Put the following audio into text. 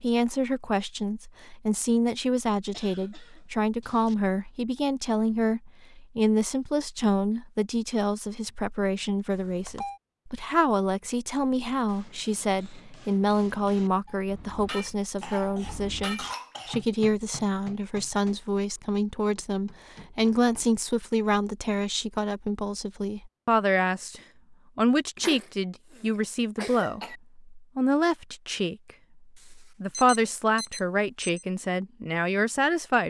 He answered her questions, and seeing that she was agitated, trying to calm her, he began telling her, in the simplest tone, the details of his preparation for the races. "But how, Alexei? Tell me how," she said, in melancholy mockery at the hopelessness of her own position. She could hear the sound of her son's voice coming towards them, and glancing swiftly round the terrace, she got up impulsively. Father asked, "On which cheek did you receive the blow?" "On the left cheek." The father slapped her right cheek and said, "Now you are satisfied.